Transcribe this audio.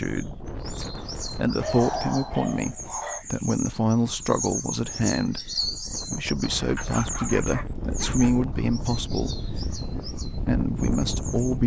and the thought came upon me that when the final struggle was at hand, we should be so clasped together that swimming would be impossible, and we must all be